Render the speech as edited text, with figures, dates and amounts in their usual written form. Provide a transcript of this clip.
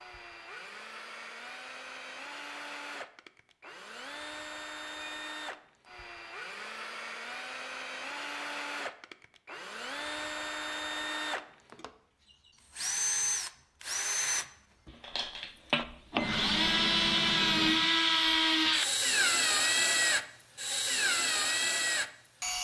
(no speech)